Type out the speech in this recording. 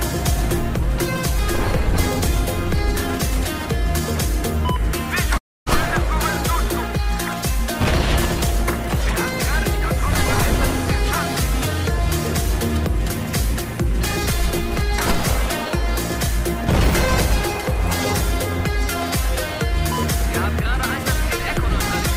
(no speech)